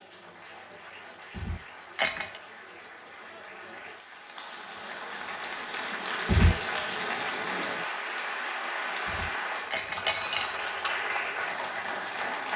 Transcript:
(no speech)